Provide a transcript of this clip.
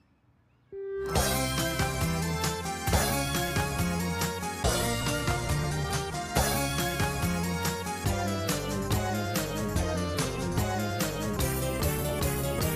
(no speech)